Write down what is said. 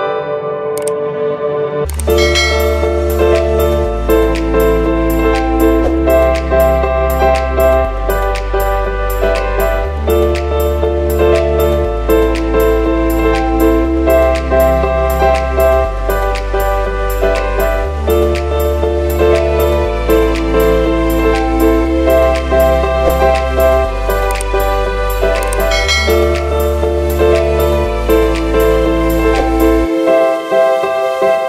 (no speech)